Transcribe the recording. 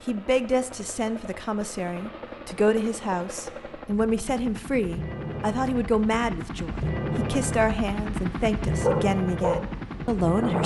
He begged us to send for the commissary, to go to his house, and when we set him free, I thought he would go mad with joy. He kissed our hands and thanked us again and again. Alone in her